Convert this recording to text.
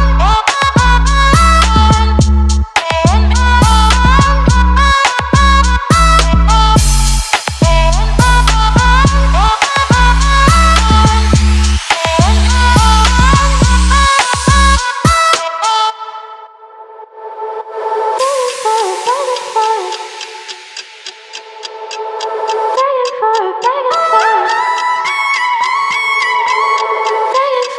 (no speech)